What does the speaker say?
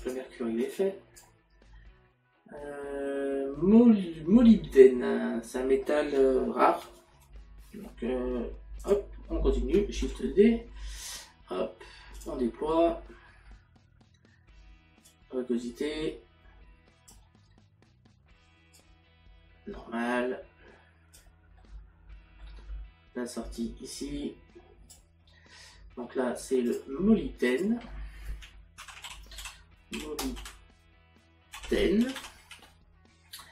Le mercure il est fait. Molybdène, c'est un métal rare. Donc hop, on continue, Shift D. Hop, on déploie. Rugosité. Normal. La sortie ici. Donc là c'est le molybdène.